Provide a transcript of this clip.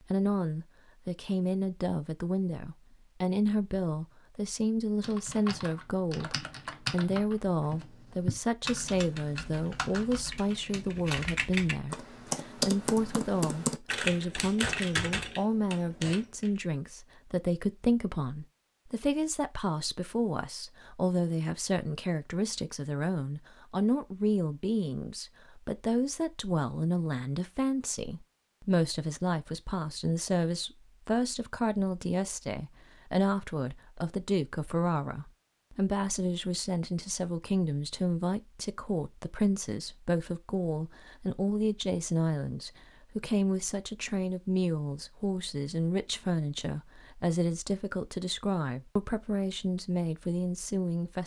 and anon there came in a dove at the window, and in her bill there seemed a little censer of gold, and therewithal there was such a savour as though all the spicery of the world had been there. And forthwithal there was upon the table all manner of meats and drinks that they could think upon. The figures that pass before us, although they have certain characteristics of their own, are not real beings, but those that dwell in a land of fancy. Most of his life was passed in the service first of Cardinal d'Este, and afterward of the Duke of Ferrara. Ambassadors were sent into several kingdoms to invite to court the princes, both of Gaul and all the adjacent islands, who came with such a train of mules, horses, and rich furniture, as it is difficult to describe, for preparations made for the ensuing festival.